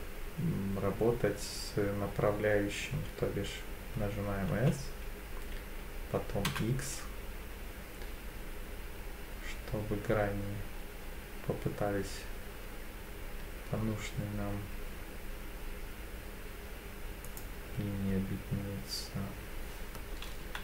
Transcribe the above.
работать с направляющим, то бишь нажимаем S, потом X, чтобы грани попытались по нужной нам линии объединиться.